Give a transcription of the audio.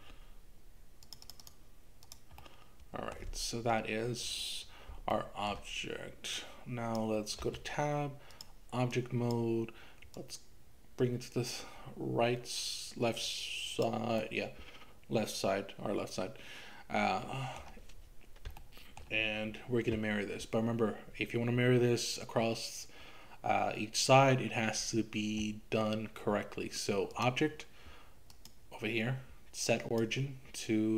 All right, so that is our object. Now let's go to tab, object mode. Let's bring it to this left side, our left side. And we're gonna mirror this. But remember, if you wanna mirror this across each side, it has to be done correctly. So object over here, set origin to